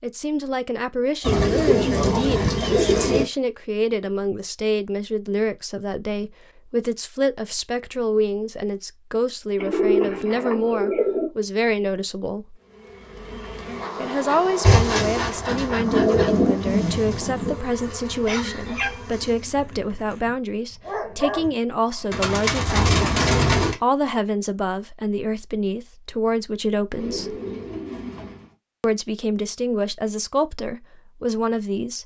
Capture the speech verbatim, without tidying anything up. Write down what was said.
It seemed like an apparition in literature indeed. The sensation it created among the staid, measured lyrics of that day, with its flit of spectral wings and its ghostly refrain of "Nevermore," was very noticeable. It has always been the way of the steady-minded New Englander to accept the present situation, but to accept it without boundaries, taking in also the larger prospects, all the heavens above and the earth beneath, towards which it opens. Afterwards became distinguished as a sculptor, was one of these,